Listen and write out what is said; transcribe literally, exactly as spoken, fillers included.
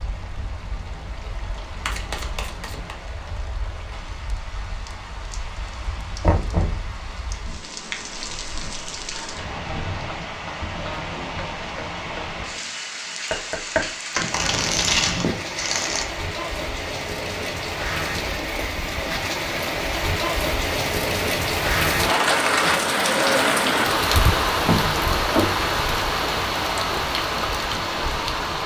(no speech)